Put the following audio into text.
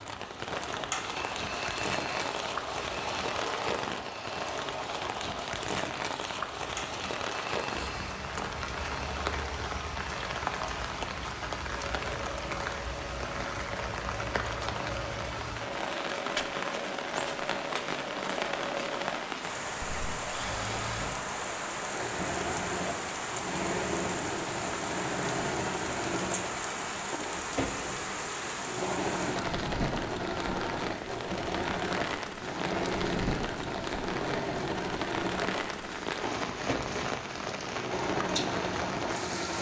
(no speech)